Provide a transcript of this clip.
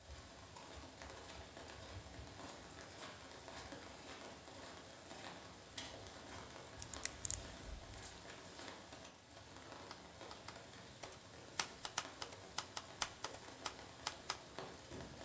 (no speech)